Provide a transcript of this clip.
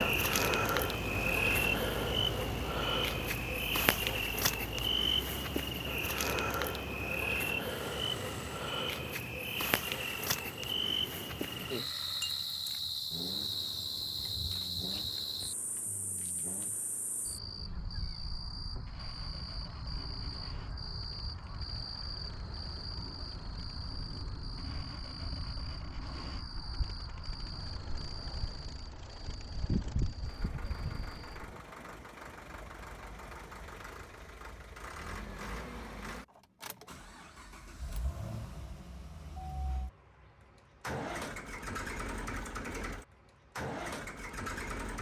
(no speech)